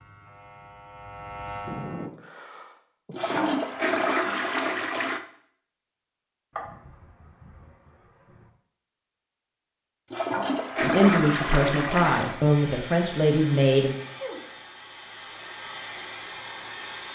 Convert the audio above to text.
Injury to personal pride. Room with a French lady's maid.